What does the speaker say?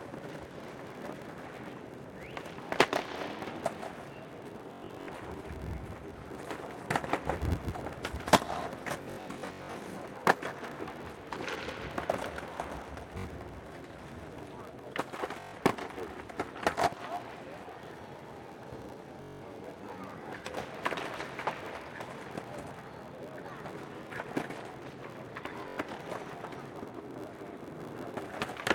(no speech)